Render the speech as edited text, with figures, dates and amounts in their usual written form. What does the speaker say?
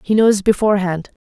He knows beforehand.